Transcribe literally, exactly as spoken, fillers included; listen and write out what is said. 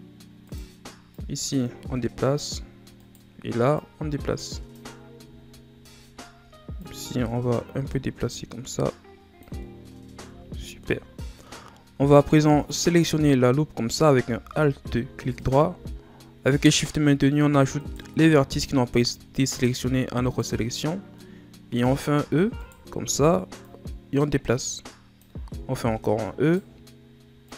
Ici, on déplace. Et là, on déplace. Ici, on va un peu déplacer comme ça. Super. On va à présent sélectionner la loupe comme ça avec un Alt clic droit. Avec le Shift maintenu, on ajoute les vertices qui n'ont pas été sélectionnés à notre sélection. Et on fait un E, comme ça, et on déplace. On fait encore un E,